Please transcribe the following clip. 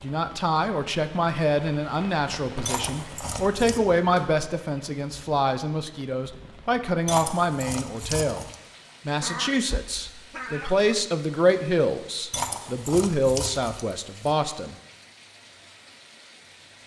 Do not tie or check my head in an unnatural position, or take away my best defense against flies and mosquitoes by cutting off my mane or tail. Massachusetts, the place of the Great Hills, the Blue Hills southwest of Boston.